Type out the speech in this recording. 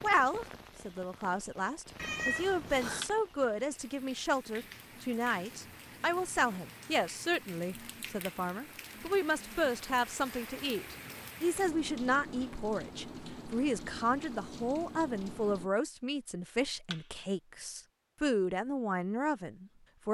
Well, said Little Klaus at last, as you have been so good as to give me shelter tonight, I will sell him. Yes, certainly, said the farmer, but we must first have something to eat. He says we should not eat porridge, for he has conjured the whole oven full of roast meats and fish and cakes. Food and the wine in your oven.